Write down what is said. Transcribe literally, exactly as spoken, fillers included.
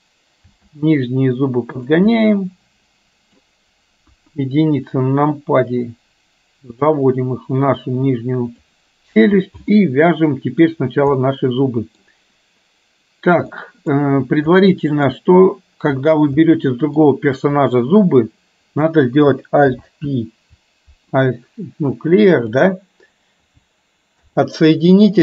Нижние зубы подгоняем. Единицы на нампаде. Заводим их в нашу нижнюю челюсть и вяжем теперь сначала наши зубы. Так, э, предварительно, что когда вы берете с другого персонажа зубы, надо сделать Alt-P, Alt, ну, Clear, да? Отсоединить